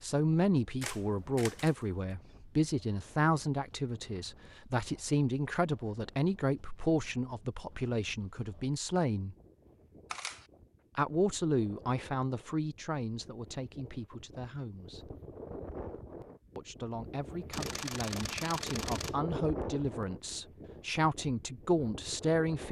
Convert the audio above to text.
So many people were abroad everywhere, busied in 1,000 activities, that it seemed incredible that any great proportion of the population could have been slain. At Waterloo, I found the free trains that were taking people to their homes. Watched along every country lane shouting of unhoped deliverance, shouting to gaunt, staring